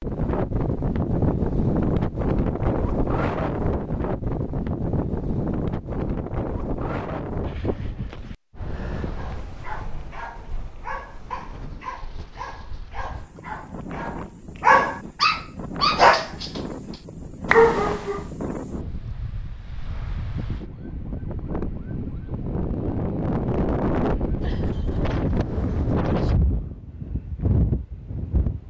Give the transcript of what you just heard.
(no speech)